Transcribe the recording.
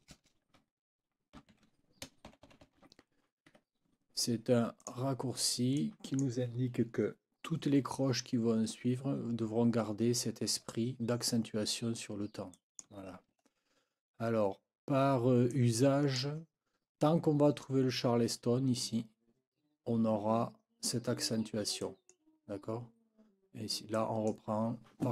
C'est un raccourci qui nous indique que toutes les croches qui vont suivre devront garder cet esprit d'accentuation sur le temps. Voilà. Alors, par usage, tant qu'on va trouver le Charleston ici, on aura cette accentuation. D'accord? Et ici, là, on reprend.